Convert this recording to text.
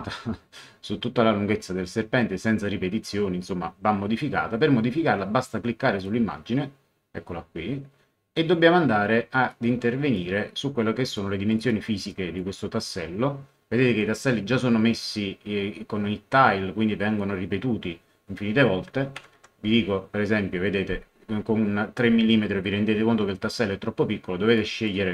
su tutta la lunghezza del serpente senza ripetizioni, insomma va modificata. Per modificarla basta cliccare sull'immagine, eccola qui, e dobbiamo andare ad intervenire su quello che sono le dimensioni fisiche di questo tassello. Vedete che i tasselli già sono messi con il tile, quindi vengono ripetuti infinite volte. Vi dico, per esempio, vedete, con 3 mm vi rendete conto che il tassello è troppo piccolo, dovete scegliere